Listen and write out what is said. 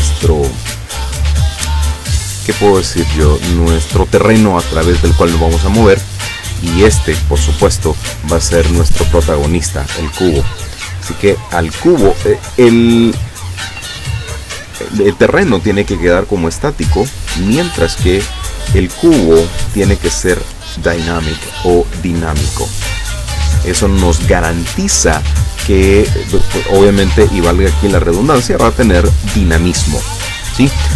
¿qué puedo decir yo? Nuestro terreno a través del cual nos vamos a mover, y este por supuesto va a ser nuestro protagonista, el cubo. Así que al cubo el terreno tiene que quedar como estático, mientras que el cubo tiene que ser dynamic o dinámico. Eso nos garantiza que obviamente, y valga aquí la redundancia, va a tener dinamismo, ¿sí?